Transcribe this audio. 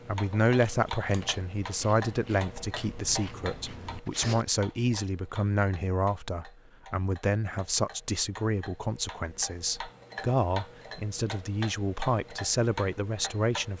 and with no less apprehension he decided at length to keep the secret, which might so easily become known hereafter, and would then have such disagreeable consequences. Gar, instead of the usual pipe to celebrate the restoration of